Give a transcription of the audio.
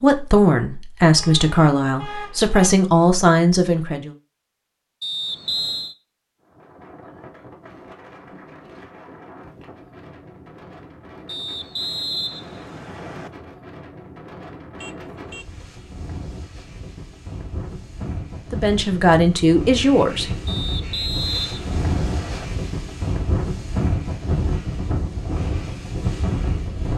"What thorn?" asked Mr. Carlyle, suppressing all signs of incredulity. The bench I've got into is yours.